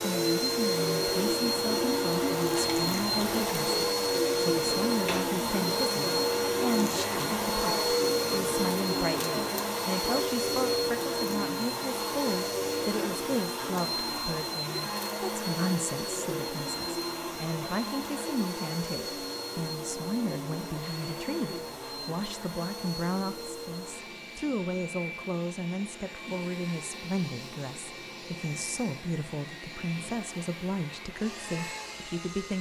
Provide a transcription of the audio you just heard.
Nonsense, said the princess, and I think Kissimmee can too. And the swineherd went behind a tree, washed the black and brown off his face, threw away his old clothes, and then stepped forward in his splendid dress, looking so beautiful that the princess was obliged to curtsy. If you could be thinking